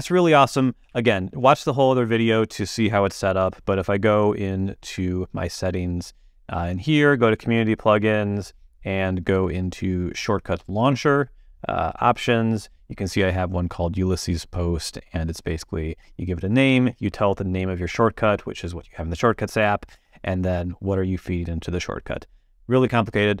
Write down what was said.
It's really awesome. Again, watch the whole other video to see how it's set up. But if I go into my settings in here, go to community plugins and go into shortcut launcher options, you can see I have one called Ulysses Post, and it's basically you give it a name, you tell it the name of your shortcut, which is what you have in the Shortcuts app, and then what are you feeding into the shortcut. Really complicated,